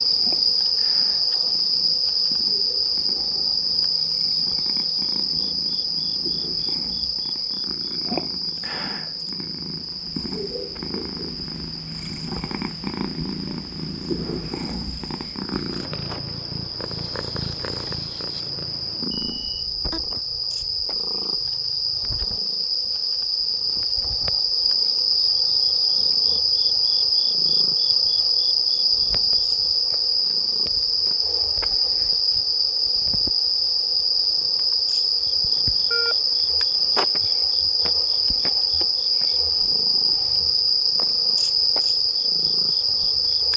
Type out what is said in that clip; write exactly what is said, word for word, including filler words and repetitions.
(no speech)